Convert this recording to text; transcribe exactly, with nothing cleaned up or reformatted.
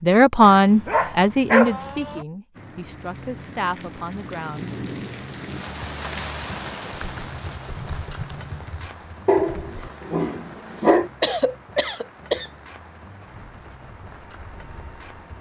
Thereupon, as he ended speaking, he struck his staff upon the ground.